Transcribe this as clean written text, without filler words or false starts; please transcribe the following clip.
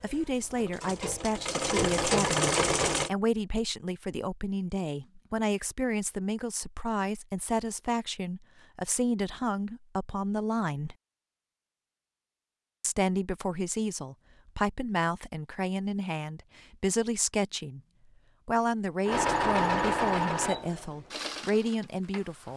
A few days later, I dispatched it to the Academy and waited patiently for the opening day, when I experienced the mingled surprise and satisfaction of seeing it hung upon the line. Standing before his easel, pipe in mouth and crayon in hand, busily sketching, while on the raised throne before him sat Ethel, radiant and beautiful,